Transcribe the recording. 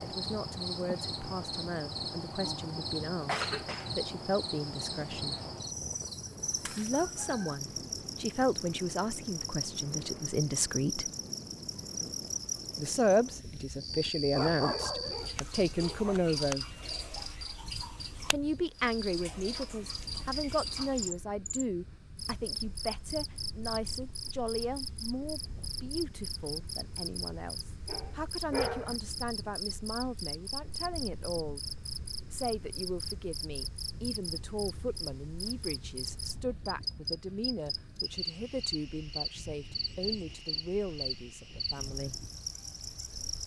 It was not till the words had passed her mouth and the question had been asked that she felt the indiscretion. You love someone. She felt when she was asking the question that it was indiscreet. The Serbs, it is officially announced, have taken Kumanovo. Can you be angry with me because, having got to know you as I do, I think you better, nicer, jollier, more beautiful than anyone else? How could I make you understand about Miss Mildmay without telling it all? Say that you will forgive me. Even the tall footman in knee breeches stood back with a demeanour which had hitherto been vouchsafed only to the real ladies of the family.